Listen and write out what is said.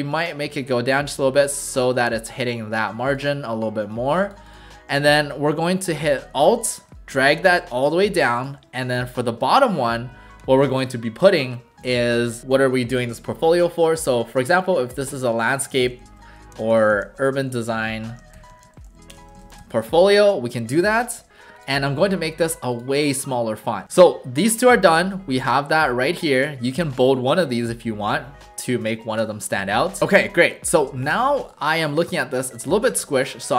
You might make it go down just a little bit so that it's hitting that margin a little bit more. And then we're going to hit Alt, drag that all the way down. And then for the bottom one, what we're going to be putting is what are we doing this portfolio for? So for example, if this is a landscape or urban design portfolio, we can do that. And I'm going to make this a way smaller font. So these two are done. We have that right here. You can bold one of these if you want to make one of them stand out. Okay, great. So now I am looking at this. It's a little bit squished. So